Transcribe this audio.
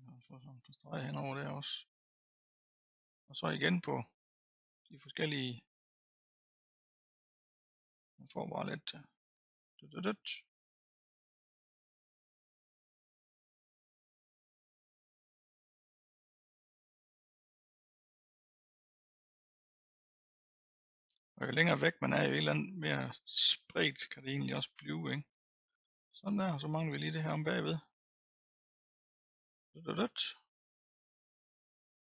Så streger jeg henover der også. Og så igen på de forskellige. Man får bare lidt. Og jo længere væk man er, jo et eller andet mere spredt kan det egentlig også blive, ikke? Sådan der, så mangler vi lige det her om bagved.